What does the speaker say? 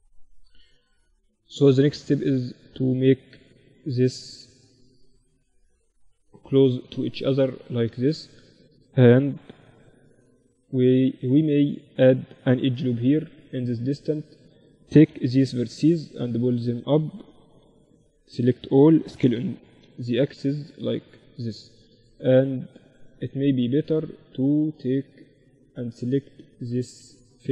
So the next step is to make this close to each other like this, and we may add an edge loop here in this distance. Take these vertices and pull them up, select all, scale on the axis like this, and it may be better to take and select this